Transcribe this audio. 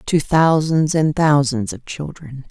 to thousands and thousands of children.